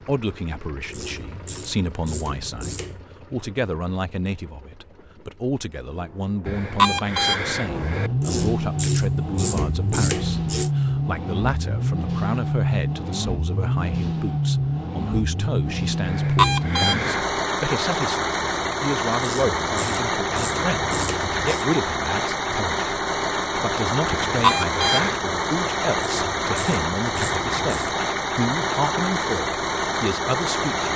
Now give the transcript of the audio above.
Odd-looking apparition is she, seen upon the Wyeside, altogether unlike a native of it, but altogether like one born upon the banks of the Seine, and brought up to tread the boulevards of Paris, like the latter from the crown of her head to the soles of her high-heeled boots, on whose toes she stands poised and balanced. Better satisfied, he is rather worried by his importunate friend, to get rid of him perhaps, but does not explain either that or aught else to him on the top of the step, who, hearkening further, hears other speeches